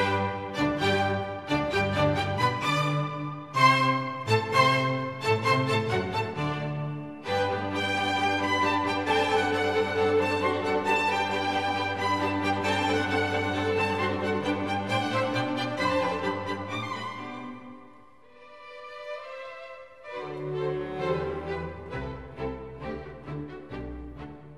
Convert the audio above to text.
(no speech)